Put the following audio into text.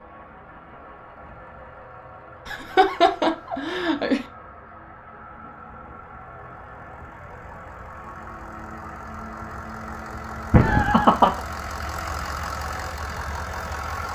(no speech)